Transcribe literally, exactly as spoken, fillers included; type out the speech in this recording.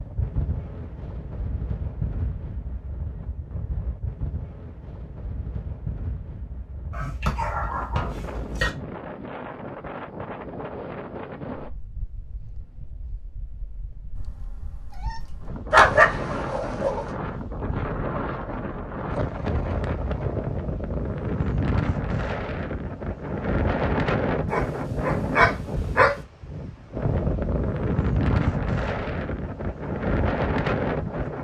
(no speech)